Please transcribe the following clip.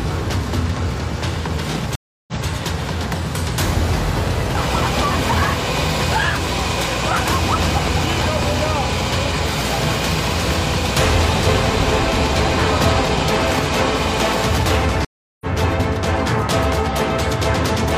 (no speech)